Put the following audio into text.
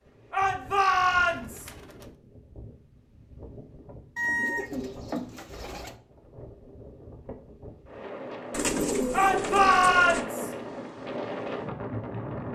Advance! Advance!